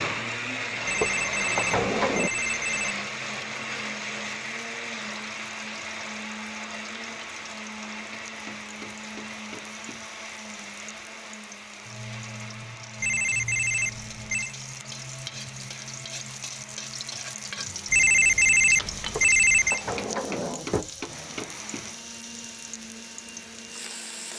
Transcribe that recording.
(no speech)